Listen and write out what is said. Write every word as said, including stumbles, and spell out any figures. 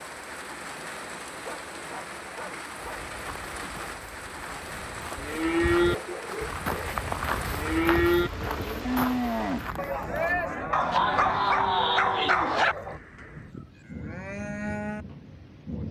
(no speech)